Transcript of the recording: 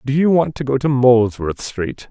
Do you want to go to Molesworth Street?